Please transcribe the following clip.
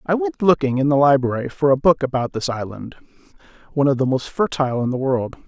I went looking in the library for a book about this island, one of the most fertile in the world.